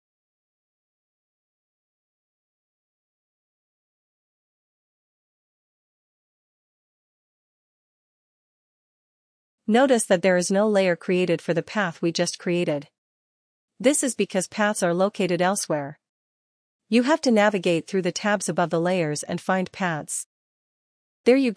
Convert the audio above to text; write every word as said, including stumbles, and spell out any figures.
Notice that there is no layer created for the path we just created. This is because paths are located elsewhere. You have to navigate through the tabs above the layers and find paths. There you